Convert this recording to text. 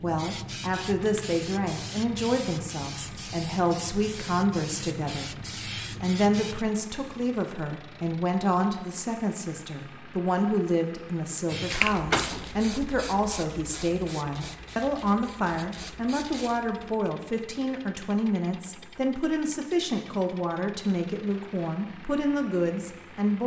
Well, after this they drank and enjoyed themselves, and held sweet converse together. And then the prince took leave of her, and went on to the second sister, the one who lived in the silver palace, and with her also he stayed a while. Settle on the fire, and let the water boil 15 or 20 minutes, then put in sufficient cold water to make it lukewarm, put in the goods, and boil